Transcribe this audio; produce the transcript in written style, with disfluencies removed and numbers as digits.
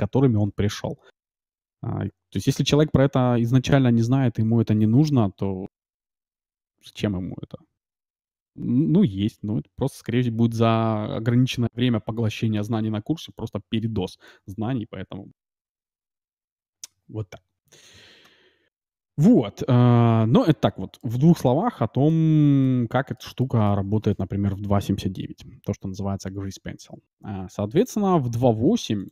которыми он пришел. То есть если человек про это изначально не знает, ему это не нужно, то зачем ему это? Ну, есть. Ну, это просто, скорее всего, будет за ограниченное время поглощения знаний на курсе, просто передоз знаний, поэтому вот так. Вот. Но это так вот, в двух словах о том, как эта штука работает, например, в 2.7.9, то, что называется Grease Pencil. Соответственно, в 2.8